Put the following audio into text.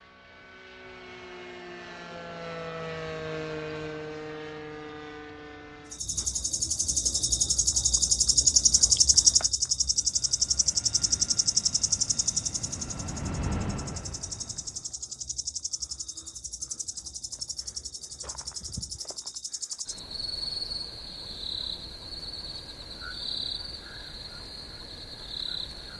(no speech)